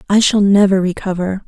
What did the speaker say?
I shall never recover.